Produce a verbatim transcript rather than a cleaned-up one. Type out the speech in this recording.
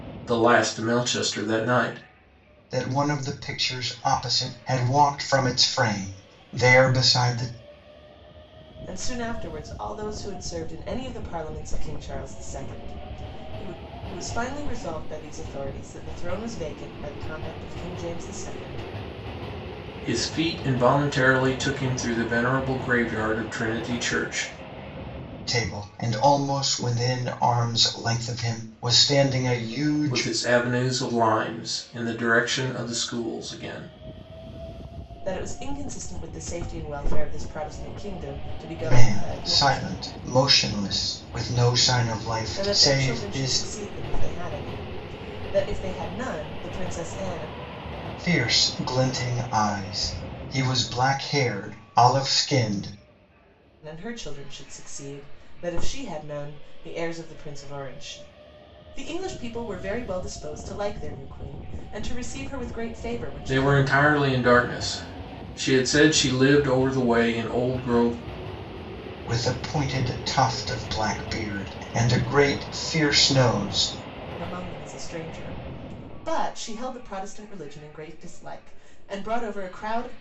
the last to Melchester that night. That one of the pictures opposite had walked from its frame, there beside the... And soon afterwards, all those who had served in any of the parliaments of King Charles the Second. It was finally resolved by these authorities that the throne was vacant by the compact of King James the Second. His feet involuntarily took him through the venerable graveyard of Trinity Church. Table, and almost within arm's length of him was standing a huge... with its avenues of limes in the direction of the schools again. That it was inconsistent with the safety and welfare of this Protestant kingdom to be governed Man, by a silent, motionless, with no sign of life, and that save his... succeed them if they had any. That if they had none, the Princess Anne... Fierce, glinting eyes. He was black-haired, olive-skinned. And her children should succeed. That if she had none, the heirs of the Prince of Orange. The English people were very well disposed to like their new queen, and to receive her with great favor. Which they were entirely in darkness. She had said she lived over the way in Old Grove, with a pointed tuft of black beard, and a great fierce nose. Among them as a stranger. But she held the Protestant religion in great dislike, and brought over a crowd of